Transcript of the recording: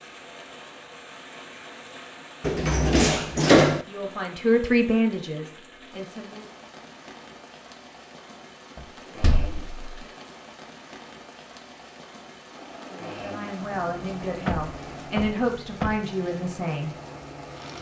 You will find 2 or 3 bandages and several... I am well and in good health, and in hopes to find you in the same.